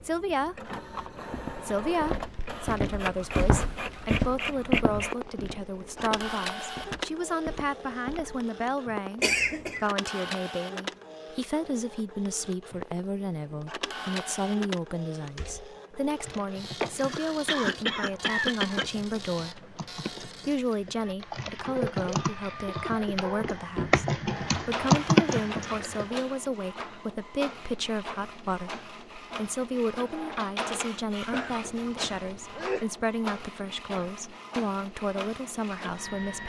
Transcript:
Sylvia? Sylvia? sounded her mother's voice, and both the little girls looked at each other with startled eyes. She was on the path behind us when the bell rang, volunteered May Bailey. He felt as if he'd been asleep forever and ever, and had suddenly opened his eyes. The next morning, Sylvia was awakened by a tapping on her chamber door. Usually Jenny, the colored girl who helped Aunt Connie in the work of the house, would come into the room before Sylvia was awake with a big pitcher of hot water, and Sylvia would open her eyes to see Jenny unfastening the shutters and spreading out the fresh clothes along toward a little summer house where Miss